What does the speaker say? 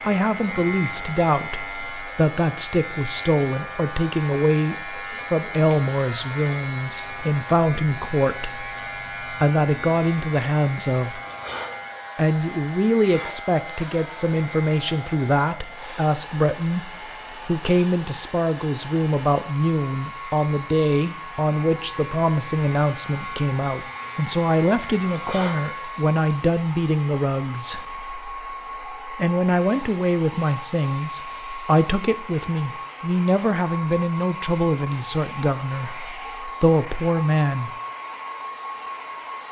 I haven't the least doubt that that stick was stolen or taken away from Aylmore's rooms in Fountain Court, and that it got into the hands of, and you really expect to get some information through that? Asked Breton, who came into Spargo's room about noon on the day on which the promising announcement came out. And so I left it in a corner when I'd done beating the rugs. And when I went away with my things, I took it with me never having been in no trouble of any sort, Governor, though a poor man.